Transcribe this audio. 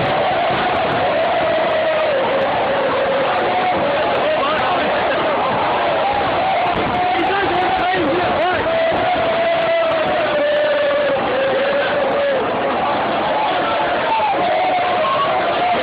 (no speech)